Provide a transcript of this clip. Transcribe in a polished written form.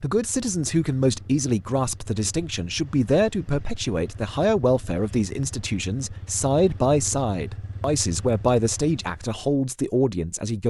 The good citizens who can most easily grasp the distinction should be there to perpetuate the higher welfare of these institutions side by side. Devices whereby the stage actor holds the audience as he goes